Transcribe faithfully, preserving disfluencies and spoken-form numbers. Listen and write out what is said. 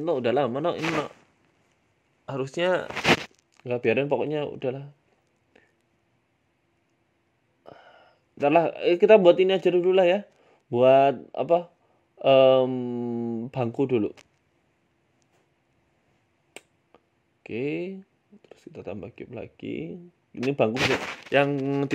No udah lama no, ini no. Harusnya nggak biarin, pokoknya udahlah. Udahlah, kita buat ini aja dulu lah ya. Buat apa? Um, bangku dulu. Oke, terus kita tambah cube lagi. Ini bangku yang